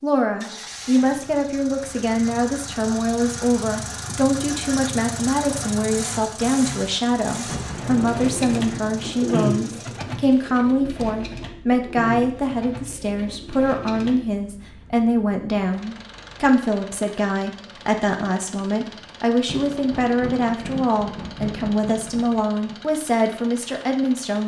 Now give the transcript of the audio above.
Laura, you must get up your looks again now this turmoil is over. Don't do too much mathematics and wear yourself down to a shadow. Her mother summoned her. She rose, came calmly forth, met Guy at the head of the stairs, put her arm in his, and they went down. "Come, Philip," said Guy, at that last moment. "I wish you would think better of it after all, and come with us to Milan," was said, for Mr. Edmonstone